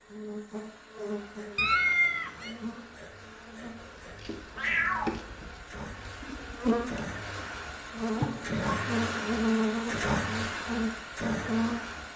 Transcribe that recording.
(no speech)